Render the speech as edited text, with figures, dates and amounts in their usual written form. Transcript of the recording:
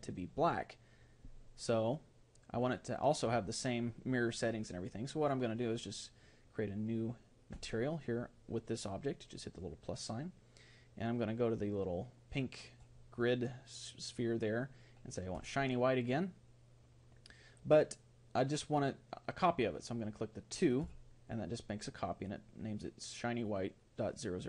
to be black. So I want it to also have the same mirror settings and everything. So what I'm going to do is just create a new material here with this object. Just hit the little plus sign. And I'm going to go to the little pink grid sphere there and say I want shiny white again. But I just want a copy of it. So I'm going to click the 2, and that just makes a copy, and it names it shiny white.001.